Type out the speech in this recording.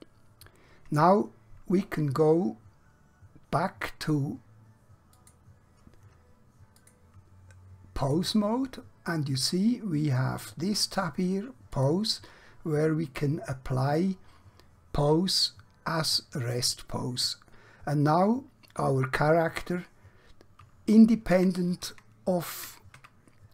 Now we can go back to pose mode, and you see we have this tab here, pose, where we can apply pose as rest pose. And now our character, independent of